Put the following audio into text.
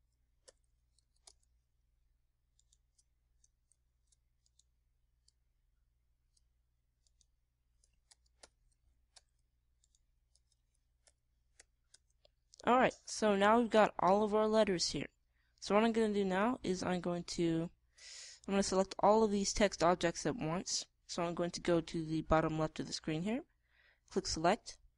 Alright, so now we've got all of our letters here. So what I'm going to do now is I'm going to select all of these text objects at once. So I'm going to go to the bottom left of the screen here, click select,